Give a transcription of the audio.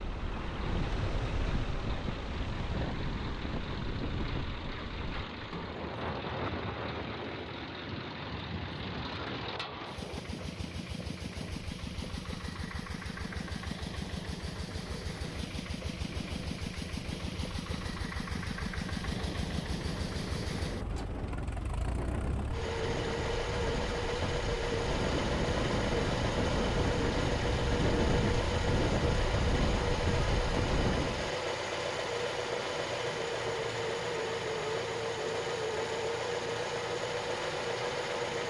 (no speech)